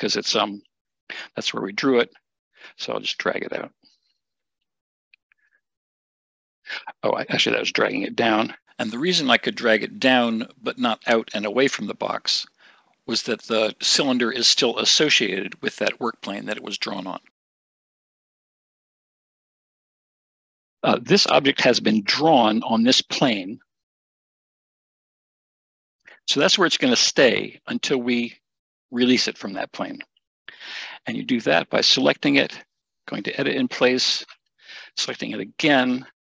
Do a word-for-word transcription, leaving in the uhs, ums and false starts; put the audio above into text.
because it's um that's where we drew it. So I'll just drag it out. Oh, actually, that was dragging it down. And the reason I could drag it down but not out and away from the box was that the cylinder is still associated with that work plane that it was drawn on. Uh, this object has been drawn on this plane. So that's where it's going to stay until we release it from that plane. And you do that by selecting it, going to Edit in Place, selecting it again,